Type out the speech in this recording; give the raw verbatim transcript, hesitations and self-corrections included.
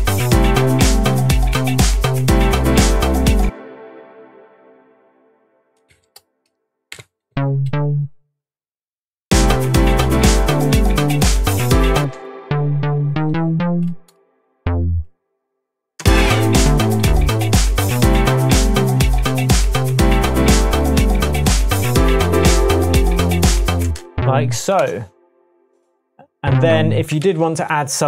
Like so. And then if you did want to add some